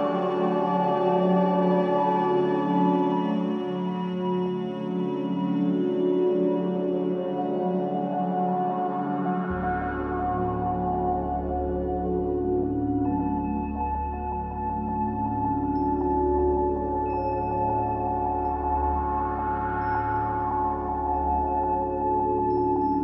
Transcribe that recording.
(no speech)